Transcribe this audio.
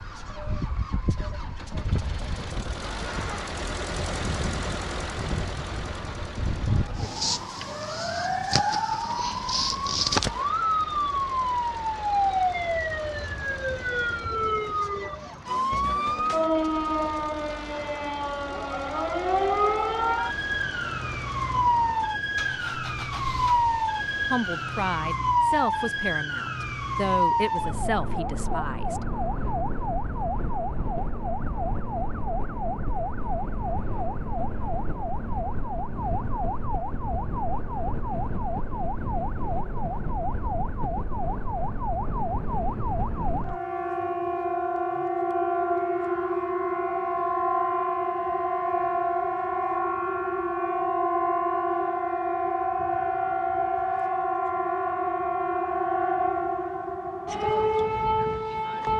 Humbled pride, self was paramount, though it was a self he despised.